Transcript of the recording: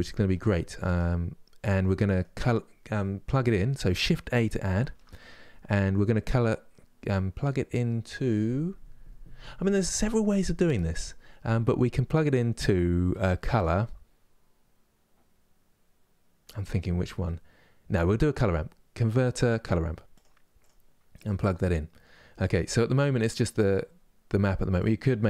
which is going to be great. And we're going to plug it in. So Shift A to add, and we're going to plug it into, I mean, there's several ways of doing this, but we can plug it into color. I'm thinking which one. No, we'll do a color ramp, converter color ramp, and plug that in. Okay, so at the moment it's just the map at the moment. You could